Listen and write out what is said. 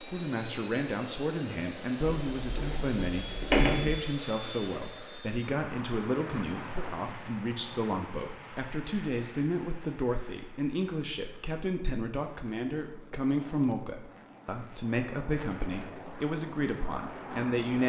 Quartermaster ran down sword in hand, and though he was attacked by many, he behaved himself so well that he got into a little canoe, put off, and reached the longboat. After 2 days they met with the Dorothy, an English ship, Captain Penruddock, commander, coming from Mocha to make up a company. It was agreed upon, and they unanimously